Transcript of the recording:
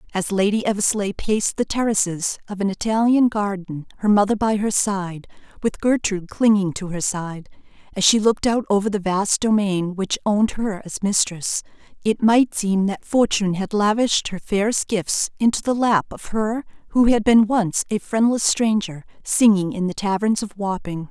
As Lady Eversley paced the terraces of an Italian garden, her mother by her side, with Gertrude clinging to her side, as she looked out over the vast domain which owned her as mistress, it might seem that fortune had lavished her fairest gifts into the lap of her who had been once a friendless stranger, singing in the taverns of Wapping.